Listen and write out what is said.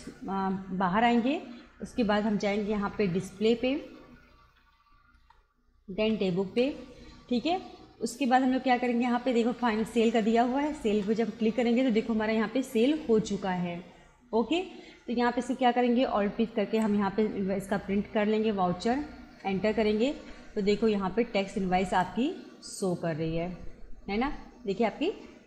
बाहर आएंगे। उसके बाद हम जाएंगे यहाँ पे डिस्प्ले पे, देन टेबुक पे, ठीक है। उसके बाद हम लोग क्या करेंगे, यहाँ पे देखो फाइनल सेल का दिया हुआ है, सेल पे जब क्लिक करेंगे तो देखो हमारा यहाँ पे सेल हो चुका है। ओके, तो यहाँ पे से क्या करेंगे, ऑल्ट क्लिक करके हम यहाँ पे इसका प्रिंट कर लेंगे, वाउचर एंटर करेंगे तो देखो यहाँ पे टैक्स इनवाइस आपकी शो कर रही है ना। देखिए आपकी